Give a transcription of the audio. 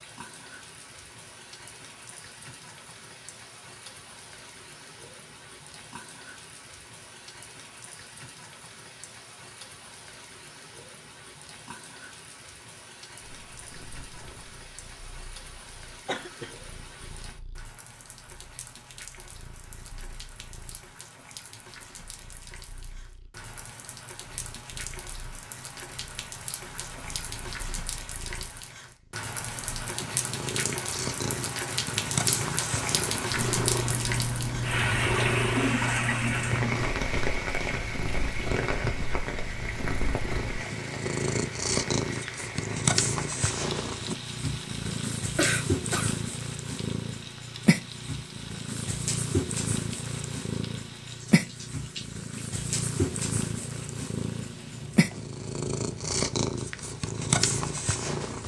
(no speech)